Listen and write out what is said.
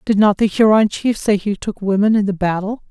Did not the Huron chief say he took women in the battle?